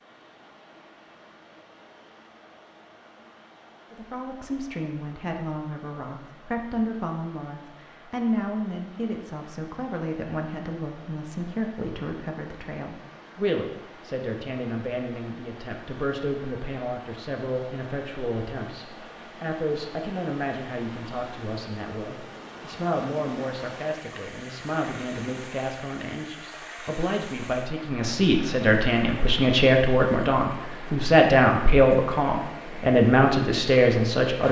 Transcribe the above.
For the frolicsome stream went headlong over rocks, crept under fallen logs, and now and then hid itself so cleverly that one had to look and listen carefully to recover the trail. "Really," said D'Artagnan, abandoning the attempt to burst open the panel after several ineffectual attempts. "Athos, I cannot imagine how you can talk to us in that way." He smiled more and more sarcastically, and the smile began to make Gascoyne anxious. "Oblige me by taking a seat," said D'Artagnan, pushing a chair toward Mordaunt, who sat down, pale but calm, and had mounted the stairs in such utter